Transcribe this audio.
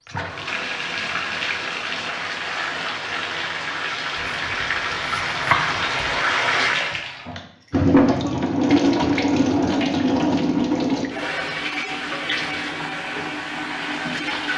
(no speech)